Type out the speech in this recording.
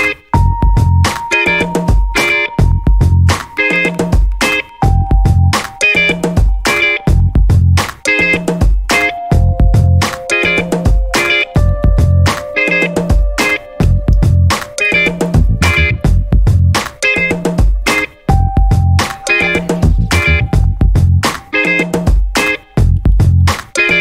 (no speech)